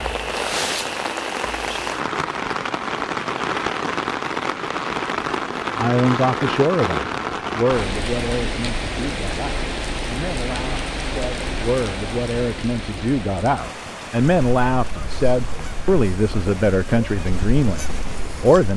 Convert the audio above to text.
Islands off the shore of that. Word of what Eric meant to do got out. And men laughed and said, word of what Eric meant to do got out. And men laughed and said, surely this is a better country than Greenland, or than